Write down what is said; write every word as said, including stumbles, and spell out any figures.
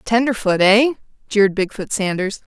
Tenderfoot, eh? Jeered Bigfoot Sanders.